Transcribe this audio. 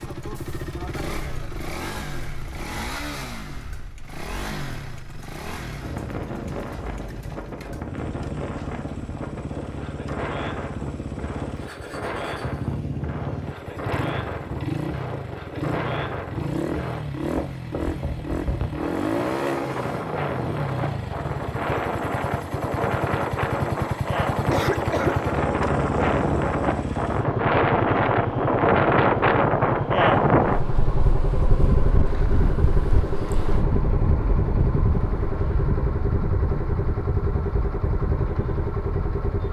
(no speech)